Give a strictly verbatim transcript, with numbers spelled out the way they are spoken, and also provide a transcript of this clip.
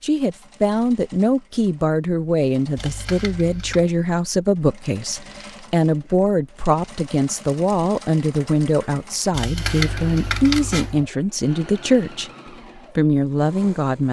She had found that no key barred her way into this little red treasure house of a bookcase, and a board propped against the wall under the window outside gave her an easy entrance into the church. From your loving godmother,